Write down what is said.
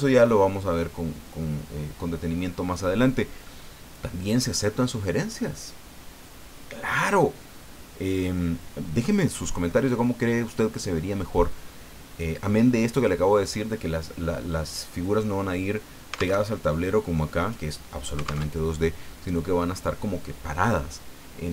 Eso ya lo vamos a ver con detenimiento más adelante. También se aceptan sugerencias. Claro. Déjeme sus comentarios de cómo cree usted que se vería mejor. Amén de esto que le acabo de decir, de que las figuras no van a ir pegadas al tablero como acá, que es absolutamente 2D, sino que van a estar como que paradas